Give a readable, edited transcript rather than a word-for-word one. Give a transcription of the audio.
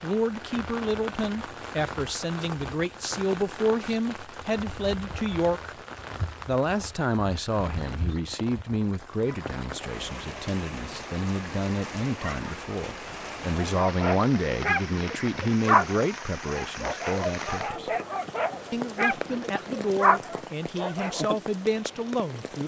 Lord Keeper Littleton, after sending the Great Seal before him, had fled to York. The last time I saw him, he received me with greater demonstrations of tenderness than he had done at any time before, and resolving one day to give me a treat, he made great preparations for that purpose. Left them at the door, and he himself advanced alone through